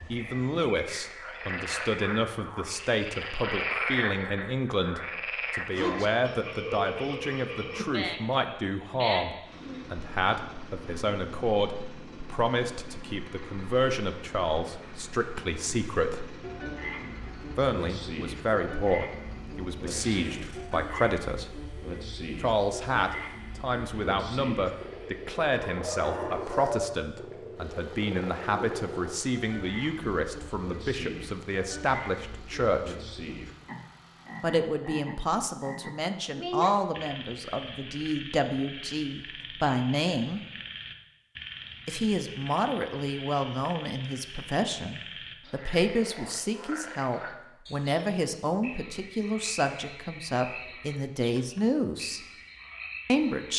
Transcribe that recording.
Even Lewis understood enough of the state of public feeling in England to be aware that the divulging of the truth might do harm, and had, of his own accord, promised to keep the conversion of Charles strictly secret. Burnley was very poor. He was besieged by creditors. Charles had, times without number, declared himself a Protestant, and had been in the habit of receiving the Eucharist from the bishops of the established church. But it would be impossible to mention all the members of the DWT by name. If he is moderately well known in his profession, the papers will seek his help whenever his own particular subject comes up in the day's news. Cambridge